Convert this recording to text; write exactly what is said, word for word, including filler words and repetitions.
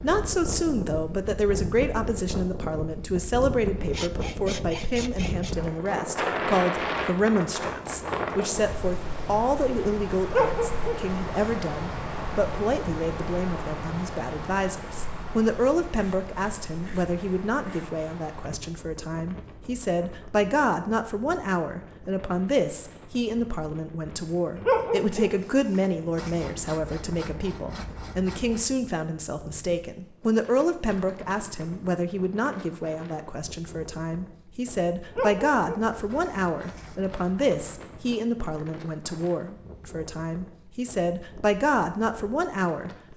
Not so soon, though, but that there was a great opposition in the Parliament to a celebrated paper put forth by Pym and Hampden and the rest, called the Remonstrance, which set forth all the illegal acts the king had ever done, but politely laid the blame of them on his bad advisers. When the Earl of Pembroke asked him whether he would not give way on that question for a time, he said, by God, not for one hour, and upon this he and the Parliament went to war. It would take a good many Lord Mayors, however, to make a people, and the king soon found himself mistaken. When the Earl of Pembroke asked him whether he would not give way on that question for a time, he said, by God, not for one hour, and upon this he and the Parliament went to war. For a time, he said, by God, not for one hour,